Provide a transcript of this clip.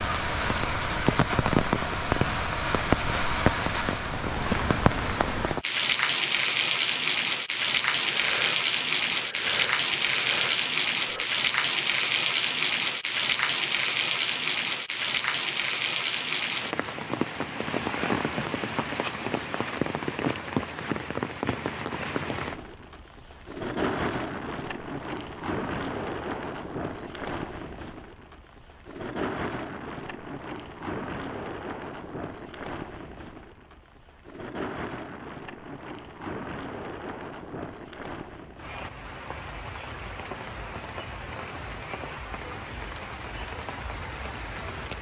(no speech)